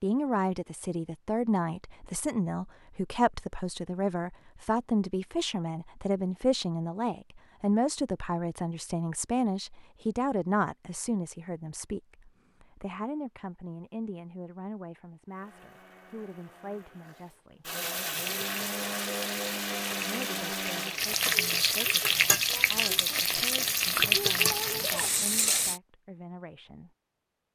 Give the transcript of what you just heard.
Being arrived at the city the third night, the sentinel, who kept the post of the river, thought them to be fishermen that had been fishing in the lake, and most of the pirates understanding Spanish, he doubted not as soon as he heard them speak. They had in their company an Indian who had run away from his master, who would have enslaved him unjustly. All of it was without any respect or veneration.